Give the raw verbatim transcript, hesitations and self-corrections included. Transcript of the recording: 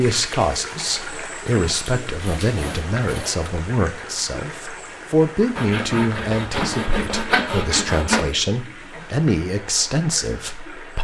various causes, irrespective of any demerits of the work itself, forbid me to anticipate for this translation any extensive